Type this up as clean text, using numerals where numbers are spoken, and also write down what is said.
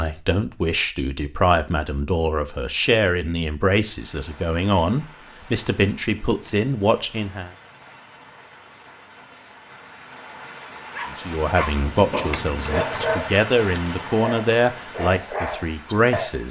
I don't wish to deprive Madame Dor of her share in the embraces that are going on," Mr. Bintrey puts in, watch in hand. "You're having got yourselves next together in the corner there, like the three Graces.